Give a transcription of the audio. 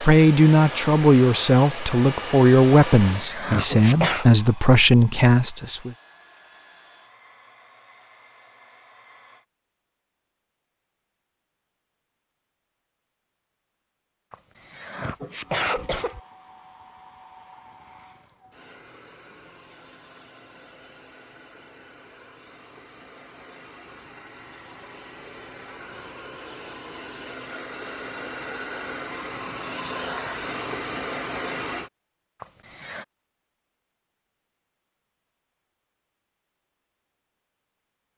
"Pray do not trouble yourself to look for your weapons," he said, as the Prussian cast a swift